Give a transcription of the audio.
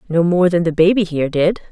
No more than the baby here did.